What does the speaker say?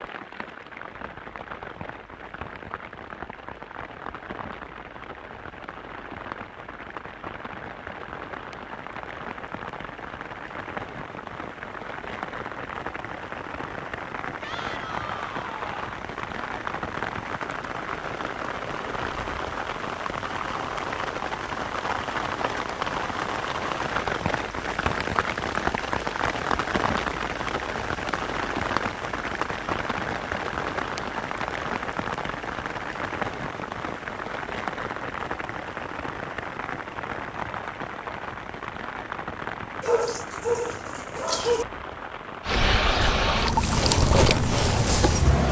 (no speech)